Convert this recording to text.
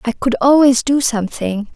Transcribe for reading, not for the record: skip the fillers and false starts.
I could always do something.